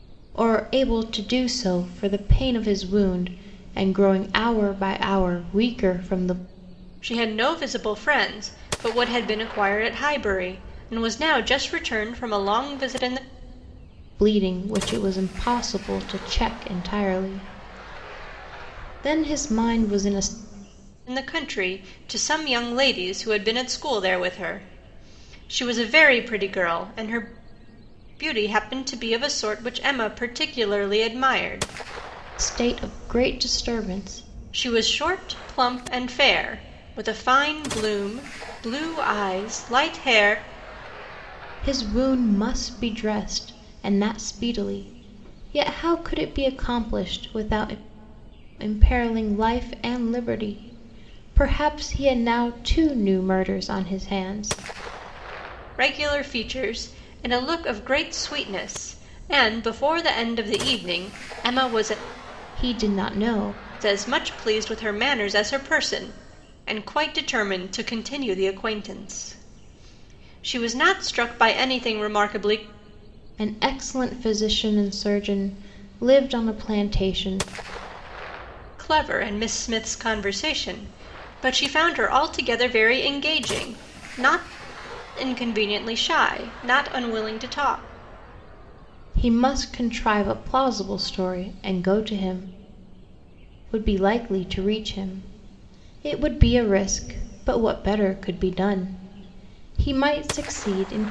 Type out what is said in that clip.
or able to do so for the pain of his wound, and growing hour by hour weaker from the... She had no visible friends but what had been acquired at Highbury, and was now just returned from a long visit in the... bleeding which it was impossible to check entirely. Then his mind was in the country to some young ladies who had been at school there with her. She was a very pretty girl, and her beauty happened to be of a sort which Emma particularly admired. State of great disturbance. She was short, plump, and fair, with a fine bloom, blue eyes, light hair. His wound must be dressed, and that speedily. Yet how could it be accomplished without imperiling life and liberty? Perhaps he had now 2 new murders on his hands. Regular features, and a look of great sweetness, and before the end of the evening, Emma was, he did not know, as much pleased with her manners as her person, and quite determined to continue the acquaintance. She was not struck by anything remarkably. An excellent physician and surgeon, lived on a plantation. Clever in Miss Smith's conversation, but she found her altogether very engaging, not inconveniently shy, not unwilling to talk. He must contrive a plausible story and go to him. Would be likely to reach him. It would be a risk, but what better could be done? He might succeed in